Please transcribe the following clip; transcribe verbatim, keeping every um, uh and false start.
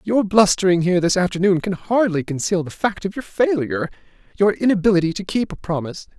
Your blustering here this afternoon can hardly conceal the fact of your failure, your inability to keep a promise,